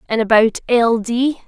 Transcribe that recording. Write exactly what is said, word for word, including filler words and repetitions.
And about L D?